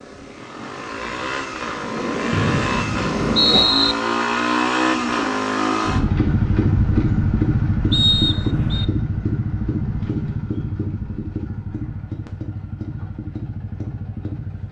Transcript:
(no speech)